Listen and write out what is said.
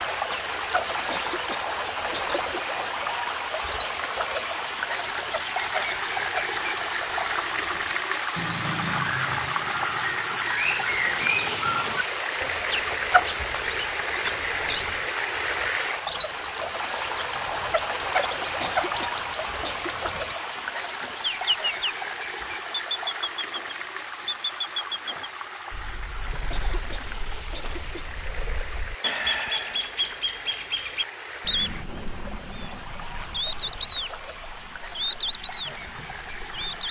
(no speech)